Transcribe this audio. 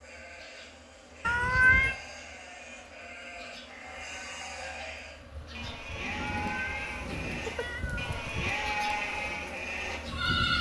(no speech)